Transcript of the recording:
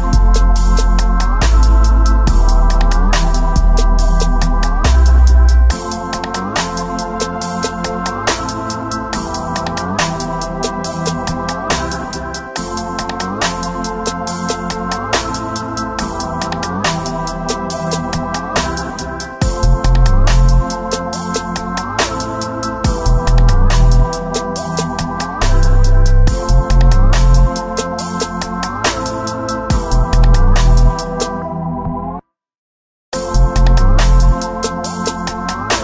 (no speech)